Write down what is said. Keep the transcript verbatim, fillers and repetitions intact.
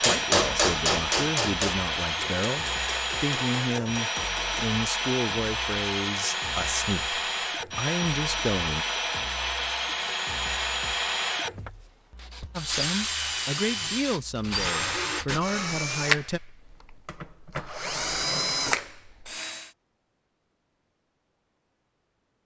Quite well, said the doctor, who did not like Beryl, thinking him, in schoolboy phrase, a sneak. I am just going. Have some? A great deal someday. Bernard had a higher temper.